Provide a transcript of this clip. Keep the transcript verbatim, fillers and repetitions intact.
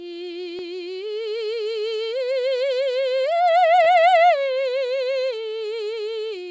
(no speech)